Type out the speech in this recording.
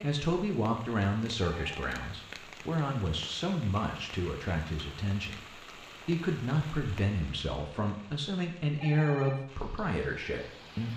As Toby walked around the circus grounds, whereon was so much to attract his attention, he could not prevent himself from assuming an air of proprietorship